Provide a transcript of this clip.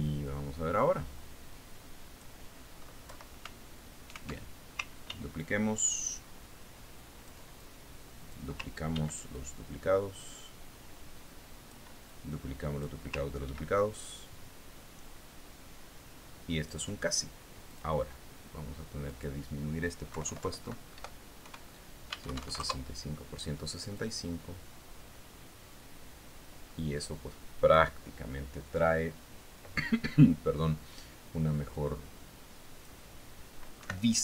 Y vamos a ver ahora. Bien, duplicamos, duplicamos los duplicados, duplicamos los duplicados de los duplicados, y esto es un casi. Ahora vamos a tener que disminuir este, por supuesto. 165 por 165, y eso pues prácticamente trae perdón, una mejor vista